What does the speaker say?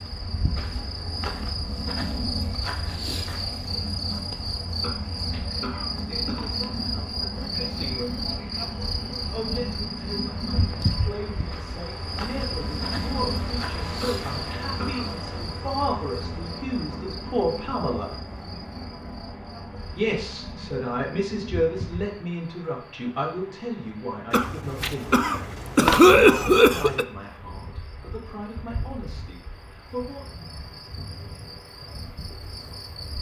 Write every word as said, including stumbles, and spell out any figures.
Poor Pamela. Yes, said I. Missus Jervis, let me interrupt you. I will tell you why I could not think of it. Not the pride of my heart, but the pride of my honesty. For what